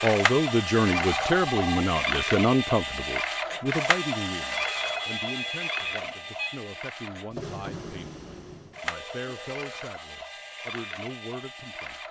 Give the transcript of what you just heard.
Although the journey was terribly monotonous and uncomfortable, with a biting wind and the intense white of the snow affecting one's eyes painfully, my fair fellow traveler uttered no word of complaint.